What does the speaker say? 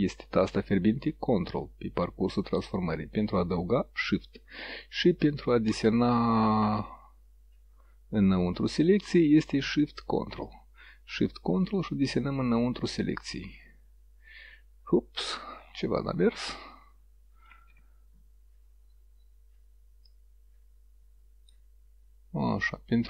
este tasta fierbinte Ctrl pe parcursul transformării pentru a adăuga Shift. Și pentru a deserna înăuntru selecției este Shift-Ctrl. Shift-Ctrl și desenăm înăuntru selecției. Ups, ceva n-a mers. Așa, pentru